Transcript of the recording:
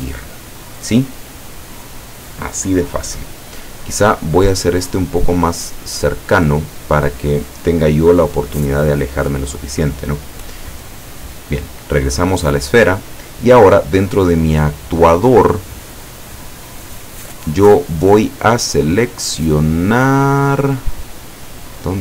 ¿sí? Así de fácil. Quizá voy a hacer este un poco más cercano para que tenga yo la oportunidad de alejarme lo suficiente, ¿no? Bien, regresamos a la esfera y ahora dentro de mi actuador yo voy a seleccionar...